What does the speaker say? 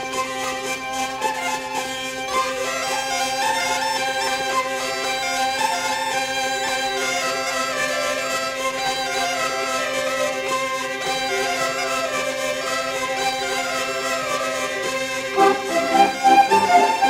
(no speech)